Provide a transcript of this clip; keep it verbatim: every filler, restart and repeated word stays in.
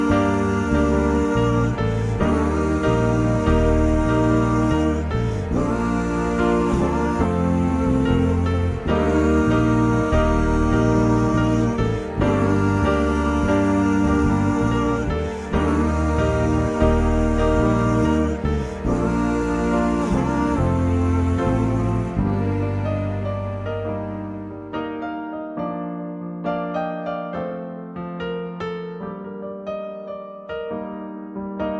(no speech)